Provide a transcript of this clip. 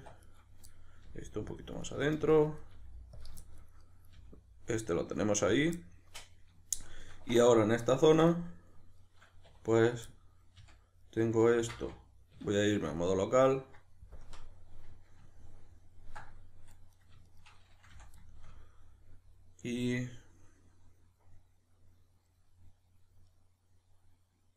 Esto un poquito más adentro. Este lo tenemos ahí. Y ahora en esta zona, pues tengo esto. Voy a irme a modo local. Y